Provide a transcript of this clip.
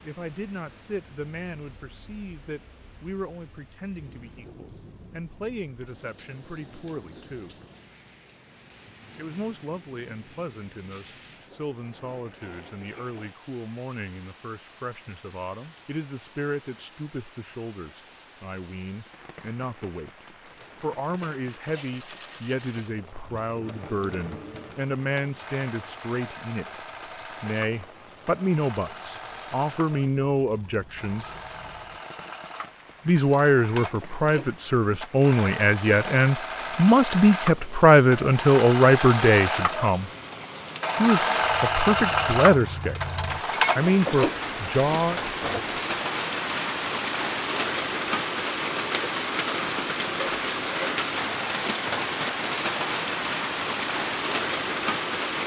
If I did not sit, the man would perceive that we were only pretending to be equals, and playing the deception pretty poorly, too. It was most lovely and pleasant in those sylvan solitudes, in the early cool morning, in the first freshness of autumn. It is the spirit that stoopeth the shoulders, I ween, and not the weight. For armor is heavy, yet it is a proud burden, and a man standeth straight in it. Nay, but me no buts. Offer me no objections. These wires were for private service only as yet, and must be kept private until a riper day should come. He was a perfect blatherskite. I mean, for jaw.